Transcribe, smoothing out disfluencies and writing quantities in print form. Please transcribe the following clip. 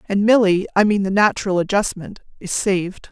and Millie, the natural adjustment, is saved.